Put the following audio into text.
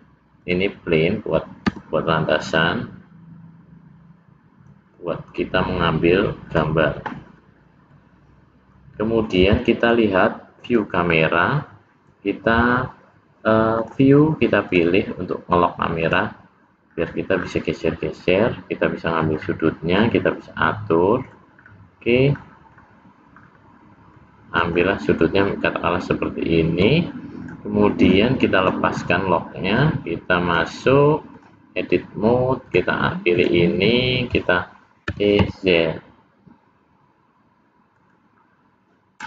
Ini plane buat landasan, buat kita mengambil gambar. Kemudian kita lihat view kamera, kita kita pilih untuk ngelok kamera biar kita bisa geser-geser, kita bisa ngambil sudutnya, kita bisa atur. Oke, ambillah sudutnya katakanlah seperti ini. Kemudian kita lepaskan locknya, kita masuk edit mode, kita pilih ini, kita EZ.